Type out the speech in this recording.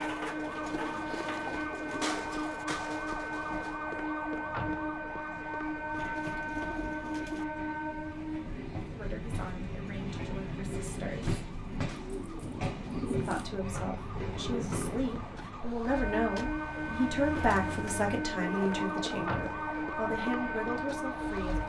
Whether he's on the range with her sisters. He thought to himself, she was asleep, and we'll never know. He turned back for the second time and entered the chamber. While the hen wriggled herself free of